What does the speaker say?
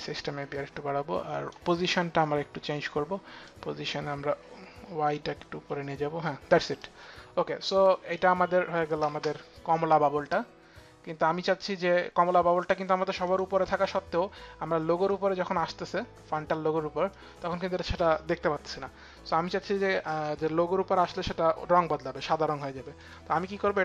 system AP আর একটু বাড়াবো আর পজিশনটা আমরা একটু চেঞ্জ করব পজিশন আমরা ওয়াইটা একটু করে নিয়ে যাব হ্যাঁ দ্যাটস ইট ওকে সো এটা আমাদের হয়ে গেল আমাদের কমলা বাবলটা কিন্তু আমি চাচ্ছি যে কমলা বাবলটা কিন্তু আমাদের সবার উপরে থাকা সত্ত্বেও আমরা লোগোর উপরে যখন আসতেছে ফান্টার লোগোর উপর তখন কিন্তু সেটা দেখতে পাচ্ছি না সো আমি চাচ্ছি যে লোগোর উপর আসলে সেটা রং বদলাবে সাদা রং হয়ে যাবে তো আমি কি করব